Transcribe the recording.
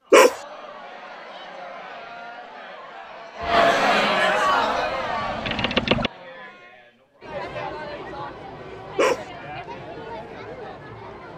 (no speech)